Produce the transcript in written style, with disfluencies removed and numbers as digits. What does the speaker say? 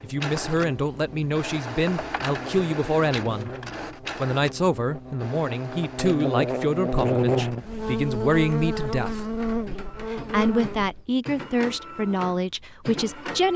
If you miss her and don't let me know she's been, I'll kill you before anyone." When the night's over, in the morning, he too, like Fyodor Pavlovitch, begins worrying me to death. And with that eager thirst for knowledge which is genuine